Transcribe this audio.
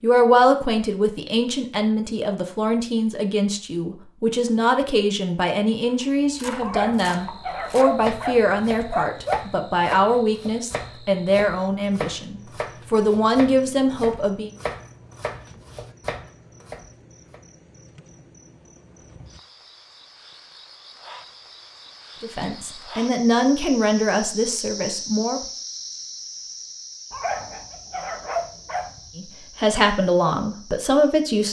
You are well acquainted with the ancient enmity of the Florentines against you, which is not occasioned by any injuries you have done them, or by fear on their part, but by our weakness and their own ambition. For the one gives them hope of being... defense, and that none can render us this service more has happened along, but some of its use